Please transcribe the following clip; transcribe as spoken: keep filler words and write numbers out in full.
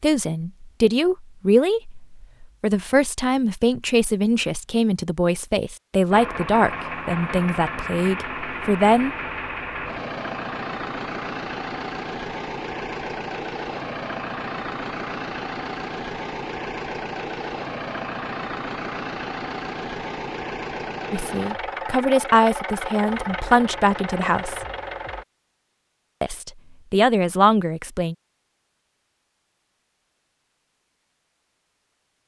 Thuzen, did you? Really? For the first time, a faint trace of interest came into the boy's face. They like the dark, them things that plague. For then... Wesley covered his eyes with his hand and plunged back into the house. The other is longer, explained.